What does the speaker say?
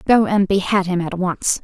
Go and behead him at once.